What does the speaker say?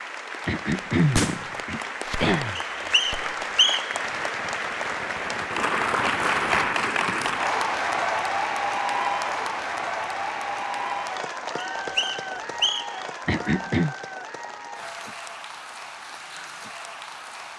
(no speech)